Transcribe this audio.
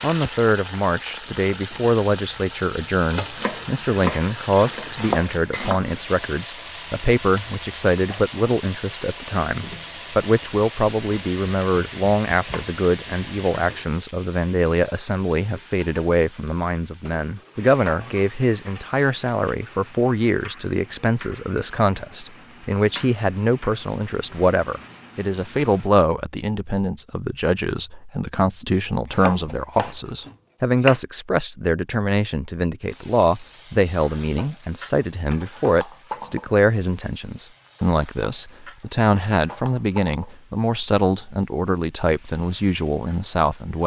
On the 3rd of March, the day before the legislature adjourned, Mr. Lincoln caused to be entered upon its records a paper which excited but little interest at the time, but which will probably be remembered long after the good and evil actions of the Vandalia Assembly have faded away from the minds of men. The governor gave his entire salary for 4 years to the expenses of this contest, in which he had no personal interest whatever. It is a fatal blow at the independence of the judges and the constitutional terms of their offices. Having thus expressed their determination to vindicate the law, they held a meeting and cited him before it to declare his intentions. And like this, the town had from the beginning a more settled and orderly type than was usual in the South and West.